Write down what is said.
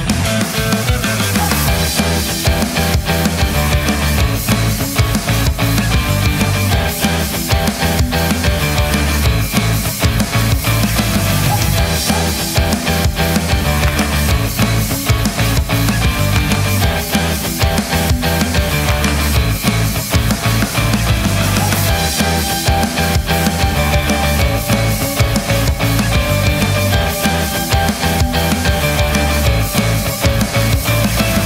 (no speech)